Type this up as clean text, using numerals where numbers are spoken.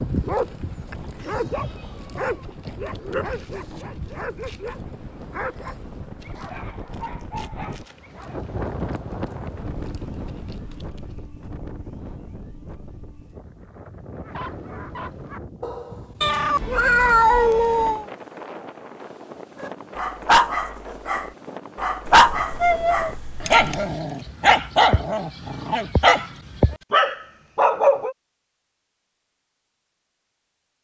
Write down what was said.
(no speech)